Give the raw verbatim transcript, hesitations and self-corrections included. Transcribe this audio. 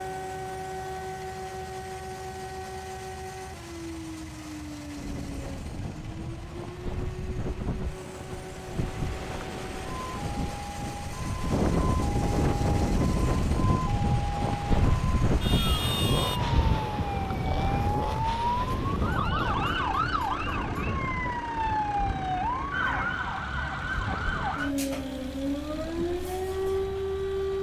(no speech)